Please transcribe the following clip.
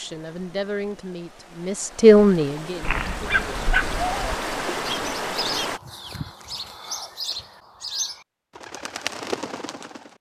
of endeavouring to meet Miss Tilney again.